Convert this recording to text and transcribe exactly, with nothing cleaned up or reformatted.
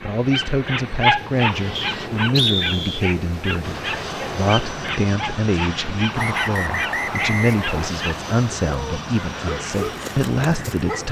All these tokens of past grandeur were miserably decayed and dirty. Rot, damp, and age weakened the flora, which in many places was unsound and even unsafe. It lasted its time.